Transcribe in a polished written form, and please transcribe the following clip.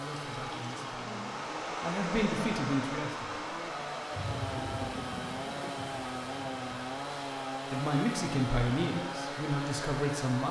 I have been defeated in Trieste. And my Mexican pioneers, discovered some